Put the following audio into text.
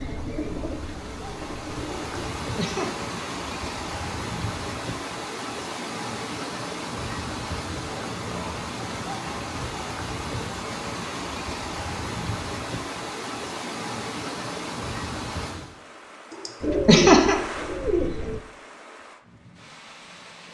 (no speech)